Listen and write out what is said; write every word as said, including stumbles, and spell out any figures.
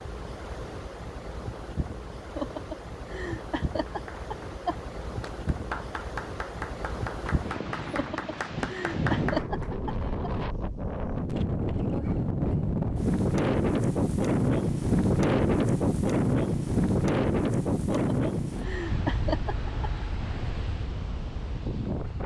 (no speech)